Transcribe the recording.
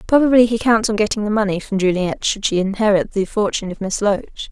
Probably he counts on getting the money from Juliet should she inherit the fortune of Miss Loach.